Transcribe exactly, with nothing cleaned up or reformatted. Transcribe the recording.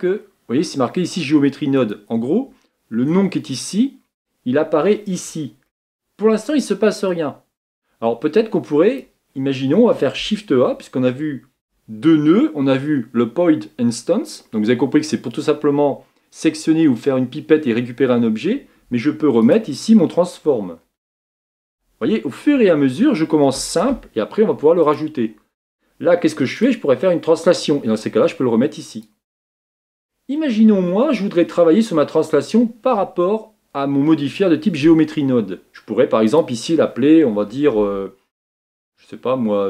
que, vous voyez, c'est marqué ici géométrie node. En gros, le nom qui est ici, il apparaît ici. Pour l'instant, il ne se passe rien. Alors peut-être qu'on pourrait, imaginons, on va faire Shift A, puisqu'on a vu deux nœuds, on a vu le point instance. Donc vous avez compris que c'est pour tout simplement sectionner ou faire une pipette et récupérer un objet, mais je peux remettre ici mon transform. Vous voyez, au fur et à mesure, je commence simple, et après on va pouvoir le rajouter. Là, qu'est-ce que je fais? Je pourrais faire une translation, et dans ces cas-là, je peux le remettre ici. Imaginons, moi, je voudrais travailler sur ma translation par rapport à mon modifier de type géométrie node. Je pourrais, par exemple, ici l'appeler, on va dire, euh, je sais pas moi,